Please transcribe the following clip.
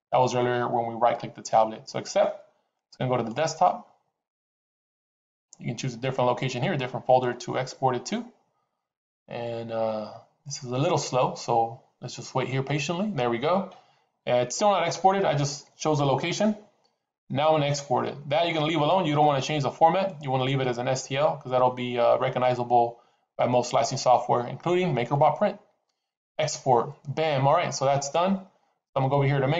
That was earlier when we right-click the tablet. So accept. It's going to go to the desktop. You can choose a different location here, a different folder to export it to. And this is a little slow, so let's just wait here patiently. There we go. It's still not exported. I just chose a location. Now I'm going to export it. That you can leave alone. You don't want to change the format. You want to leave it as an STL because that'll be recognizable by most slicing software, including MakerBot Print. Export. Bam. All right, so that's done. I'm going to go over here to